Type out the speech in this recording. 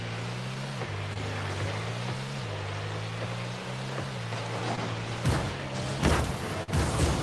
(no speech)